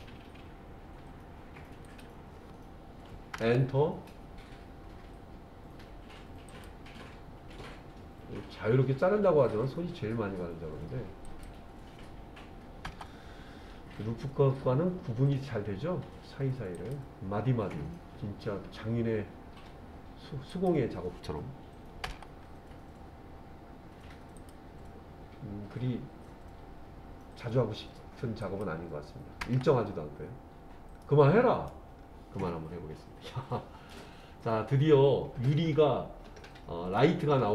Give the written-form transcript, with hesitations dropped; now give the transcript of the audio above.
엔터. 자유롭게 자른다고 하지만 손이 제일 많이 가는 작업인데, 루프 것과는 구분이 잘 되죠. 사이사이를 마디마디, 진짜 장인의 수공예 작업처럼. 그리 자주 하고 싶은 작업은 아닌 것 같습니다. 일정하지도 않고요. 그만해라. 그만 한번 해보겠습니다. 자, 드디어 유리가 라이트가 나오고